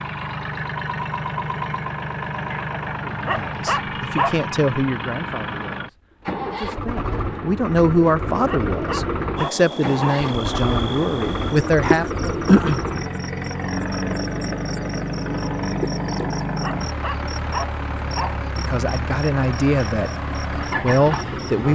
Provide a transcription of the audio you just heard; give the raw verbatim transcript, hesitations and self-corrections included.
If you can't tell who your grandfather was, just think, we don't know who our father was, except that his name was John Drury, with their half... because I got an idea that, well, that we